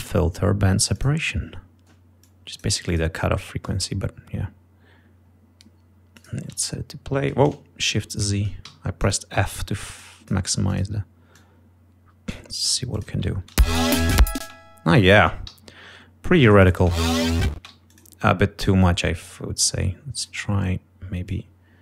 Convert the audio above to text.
filter band separation, which is basically the cutoff frequency, but yeah. It's set to play. Whoa, Shift Z. I pressed F to maximize the. Let's see what we can do. Oh yeah, pretty radical. A bit too much, I would say. Let's try maybe